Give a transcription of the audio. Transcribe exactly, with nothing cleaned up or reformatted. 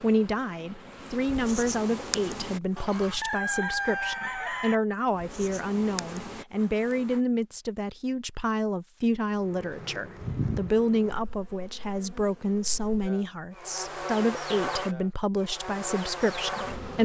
When he died, three numbers out of eight had been published by subscription, and are now, I fear, unknown, and buried in the midst of that huge pile of futile literature, the building up of which has broken so many hearts. Out of eight had been published by subscription, and